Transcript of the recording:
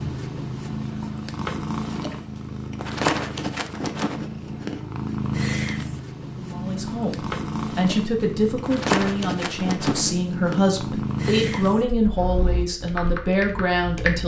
Molly's home, and she took a difficult journey on the chance of seeing her husband, ate groaning in hallways and on the bare ground until